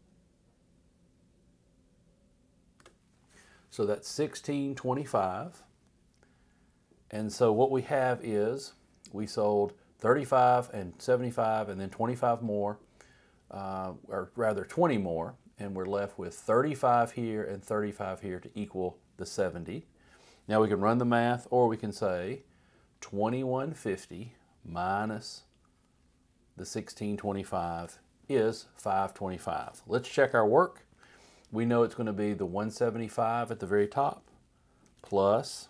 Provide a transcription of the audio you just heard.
So that's 1625. And so what we have is we sold 35 and 75 and then 25 more, or rather 20 more, and we're left with 35 here and 35 here to equal the 70. Now we can run the math, or we can say 2150 minus the 1625 is 525. Let's check our work. We know it's going to be the 175 at the very top plus